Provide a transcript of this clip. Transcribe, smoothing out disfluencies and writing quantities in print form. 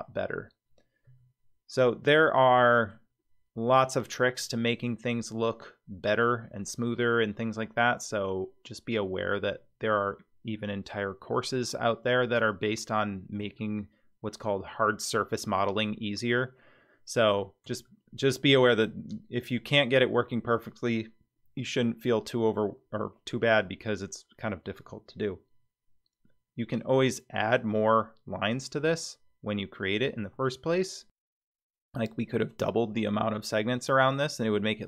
better. So there are lots of tricks to making things look better and smoother and things like that. So just be aware that there are even entire courses out there that are based on making what's called hard surface modeling easier. So just be aware that if you can't get it working perfectly, you shouldn't feel too bad, because it's kind of difficult to do. You can always add more lines to this when you create it in the first place. Like we could have doubled the amount of segments around this and it would make it